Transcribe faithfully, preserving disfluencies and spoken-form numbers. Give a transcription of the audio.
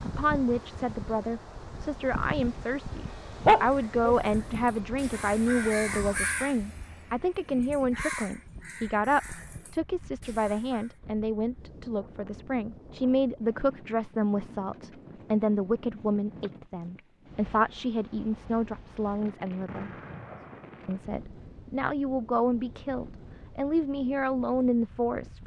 Upon which said the brother, Sister, I am thirsty. I would go and have a drink if I knew where there was a spring. I think I can hear one trickling. He got up, took his sister by the hand, and they went to look for the spring. She made the cook dress them with salt, and then the wicked woman ate them, and thought she had eaten Snowdrop's lungs and liver, and said, Now you will go and be killed, and leave me here alone in the forest,